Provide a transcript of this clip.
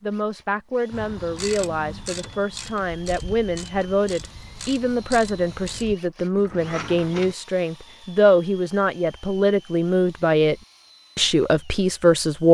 The most backward member realized for the first time that women had voted. Even the president perceived that the movement had gained new strength, though he was not yet politically moved by it. Issue of peace versus war.